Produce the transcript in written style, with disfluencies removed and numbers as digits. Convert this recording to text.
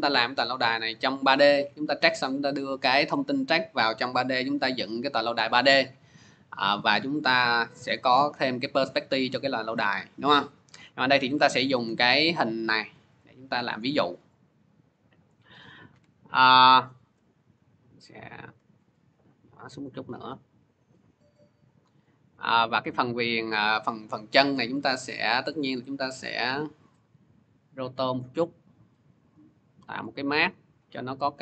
ta làm tòa lâu đài này trong 3D, chúng ta track xong chúng ta đưa cái thông tin track vào trong 3D, chúng ta dựng cái tòa lâu đài 3D và chúng ta sẽ có thêm cái perspective cho cái tòa lâu đài, đúng không? Ở đây thì chúng ta sẽ dùng cái hình này để chúng ta làm ví dụ. Sẽ xuống một chút nữa. Và cái phần viền, phần chân này chúng ta sẽ tất nhiên là chúng ta sẽ rotate một chút, tạo một cái mát cho nó có